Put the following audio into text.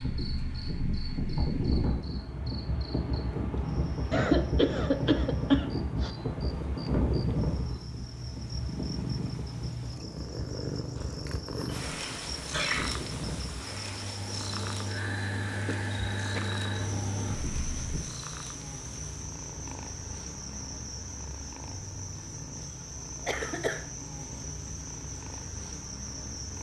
(no speech)